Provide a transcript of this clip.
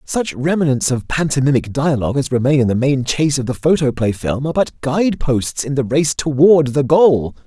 Such remnants of pantomimic dialogue as remain in the main chase of the photoplay film are but guideposts in the race toward the goal.